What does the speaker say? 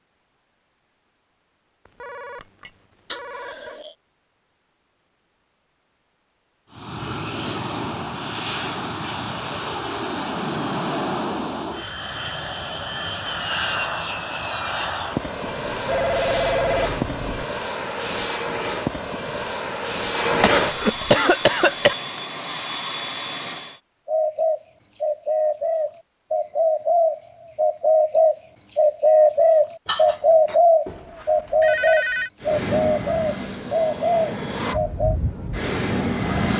(no speech)